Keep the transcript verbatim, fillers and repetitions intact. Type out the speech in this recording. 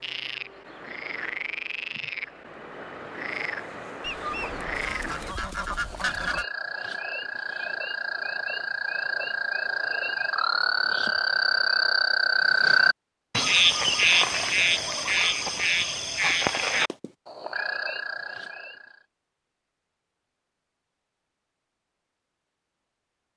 (no speech)